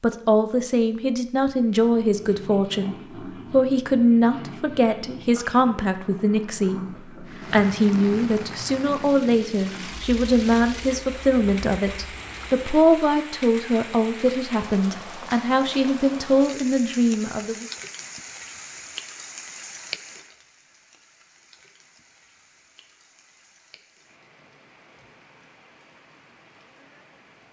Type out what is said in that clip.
But all the same he did not enjoy his good fortune, for he could not forget his compact with the Nixie, and he knew that sooner or later she would demand his fulfillment of it. The poor wife told her all that had happened, and how she had been told in the dream of the wicked.